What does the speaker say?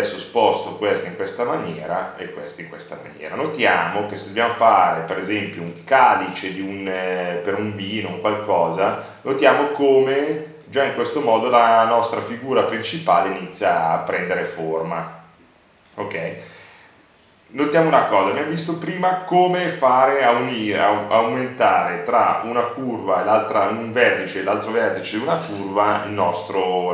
Adesso sposto questo in questa maniera e questo in questa maniera. Notiamo che se dobbiamo fare per esempio un calice per un vino, qualcosa, notiamo come già in questo modo la nostra figura principale inizia a prendere forma. Ok? Notiamo una cosa, abbiamo visto prima come fare a unire, a aumentare tra una curva e l'altra, un vertice e l'altro vertice di una curva il nostro